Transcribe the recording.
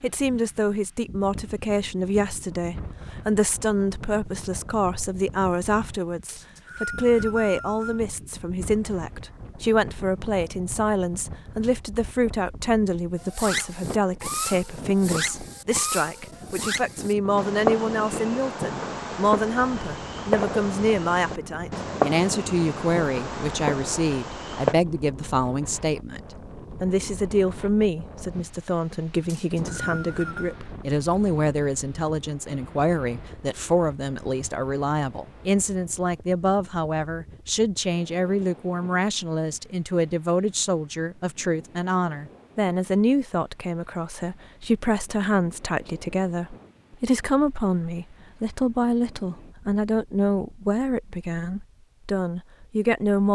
It seemed as though his deep mortification of yesterday, and the stunned, purposeless course of the hours afterwards, had cleared away all the mists from his intellect. She went for a plate in silence, and lifted the fruit out tenderly with the points of her delicate taper fingers. This strike, which affects me more than anyone else in Milton, more than Hamper, never comes near my appetite. In answer to your query, which I received, I beg to give the following statement. And this is a deal from me, said Mr. Thornton, giving Higgins' hand a good grip. It is only where there is intelligence and inquiry that 4 of them at least are reliable. Incidents like the above, however, should change every lukewarm rationalist into a devoted soldier of truth and honor. Then, as a new thought came across her, she pressed her hands tightly together. It has come upon me, little by little, and I don't know where it began. Done. You get no more.